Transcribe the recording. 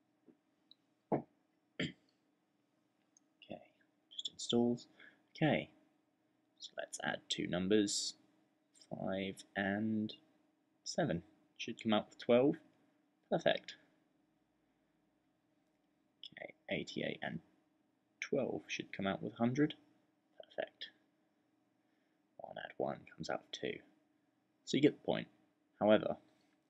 Okay, just installs. Okay, so let's add two numbers, 5 and 7. Should come out with 12. Perfect. Okay, 88 and 12 should come out with 100. Perfect. 1 add 1 comes out with 2. So you get the point. However,